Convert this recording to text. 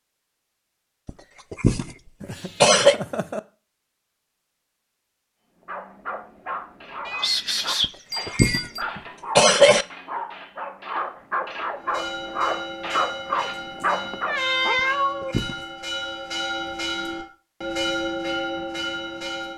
(no speech)